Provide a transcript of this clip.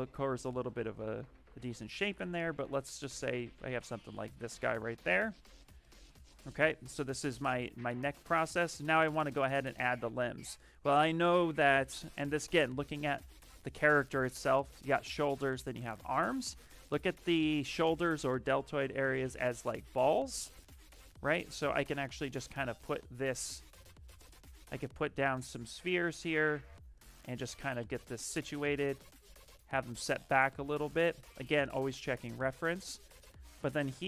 Of course, a little bit of a decent shape in there, but let's just say I have something like this guy right there. Okay, so this is my neck process. Now I want to go ahead and add the limbs. Well, I know that, and this again, looking at the character itself, you got shoulders, then you have arms. Look at the shoulders or deltoid areas as like balls, right? So I can actually just kind of put this, I could put down some spheres here and just kind of get this situated, have them set back a little bit. Again, always checking reference. But then